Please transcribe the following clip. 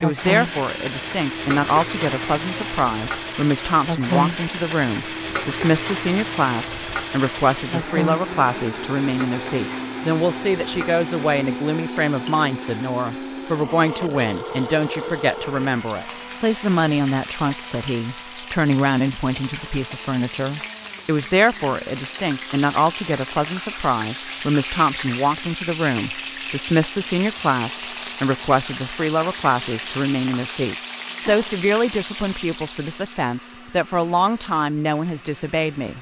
It was therefore a distinct and not altogether pleasant surprise when Miss Thompson walked into the room, dismissed the senior class, and requested the 3 lower classes to remain in their seats. "Then we'll see that she goes away in a gloomy frame of mind," said Nora, "for we're going to win, and don't you forget to remember it." "Place the money on that trunk," said he, turning round and pointing to the piece of furniture. It was therefore a distinct and not altogether pleasant surprise when Miss Thompson walked into the room, dismissed the senior class, and requested the 3 lower classes to remain in their seats. "So severely discipline pupils for this offense that for a long time no one has disobeyed me.